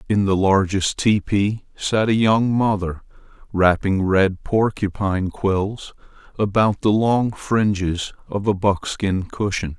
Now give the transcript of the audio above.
In the largest teepee sat a young mother, wrapping red porcupine quills about the long fringes of a buckskin cushion.